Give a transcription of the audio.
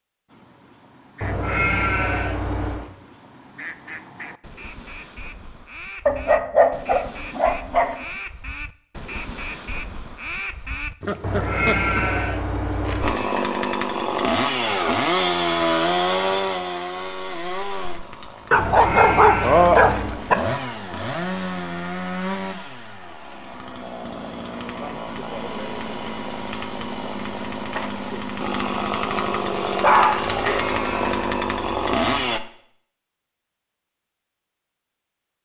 (no speech)